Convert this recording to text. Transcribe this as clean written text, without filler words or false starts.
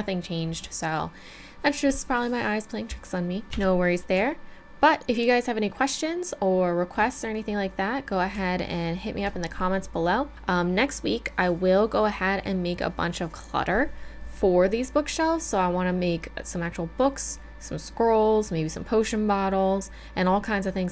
nothing changed. So that's just probably my eyes playing tricks on me. No worries there. But if you guys have any questions or requests or anything like that, go ahead and hit me up in the comments below. Next week, I will go ahead and make a bunch of clutter for these bookshelves. So I want to make some actual books, some scrolls, maybe some potion bottles, and all kinds of things